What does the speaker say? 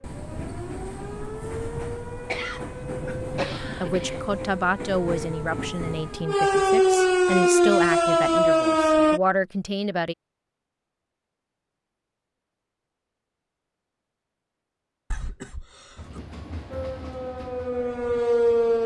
of which Cotabato was in eruption in 1856 and is still active at intervals. The water contained about